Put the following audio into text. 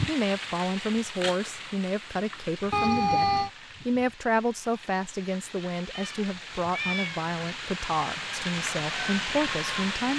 He may have fallen from his horse. He may have cut a caper from the deck. He may have traveled so fast against the wind as to have brought on a violent catarrh to himself and Porthos from time